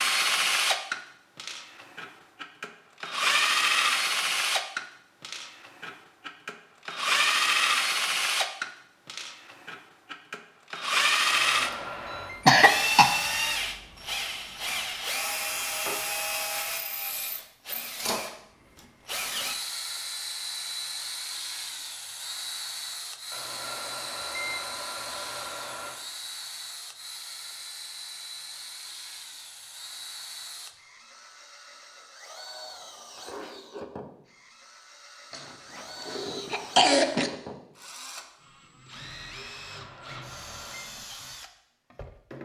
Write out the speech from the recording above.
(no speech)